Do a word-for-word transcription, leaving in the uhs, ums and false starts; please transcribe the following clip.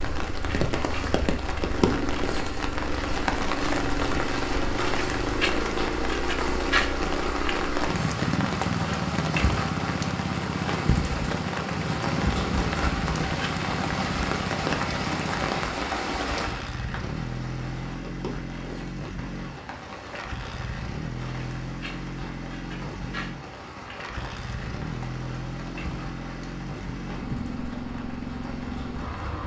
(no speech)